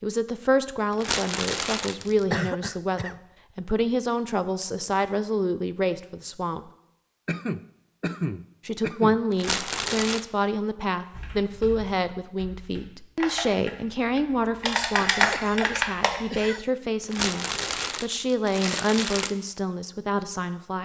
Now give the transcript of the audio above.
It was at the first growl of thunder that Freckles really had noticed the weather, and putting his own troubles aside resolutely, raced for the swamp. She took one leap, clearing its body on the path, then flew ahead with winged feet. In the shade, and carrying water from the swamp in the crown of his hat, he bathed her face and hands, but she lay in unbroken stillness without a sign of life.